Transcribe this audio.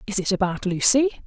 Is it about Lucy?